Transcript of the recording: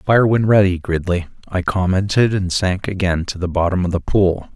"Fire when ready, Gridley," I commented and sank again to the bottom of the pool.